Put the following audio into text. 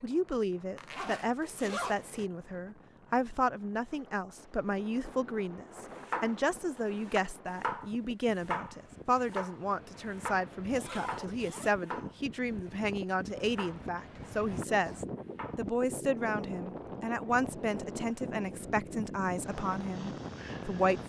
Would you believe it, that ever since that scene with her, I've thought of nothing else but my youthful greenness, and just as though you guessed that, you begin about it. Father doesn't want to turn aside from his cup till he is 70. He dreams of hanging on to 80, in fact, so he says. The boys stood round him, and at once bent attentive and expectant eyes upon him. The white